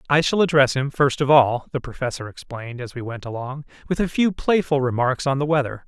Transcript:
"I shall address him first of all," the professor explained as we went along, with a few playful remarks on the weather.